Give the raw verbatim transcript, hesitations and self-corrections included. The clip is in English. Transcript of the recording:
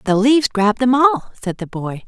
"The leaves grabbed them all," said the boy.